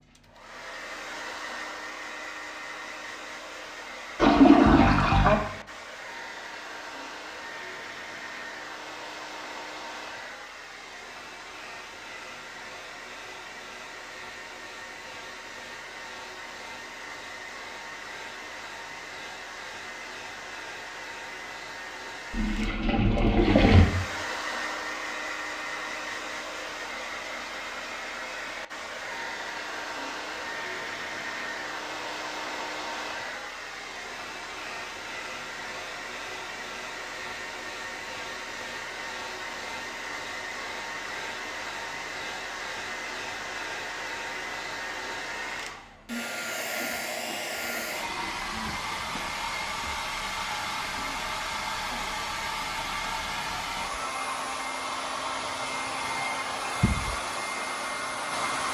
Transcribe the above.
(no speech)